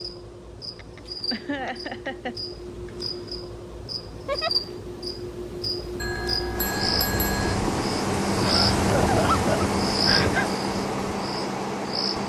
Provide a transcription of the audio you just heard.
(no speech)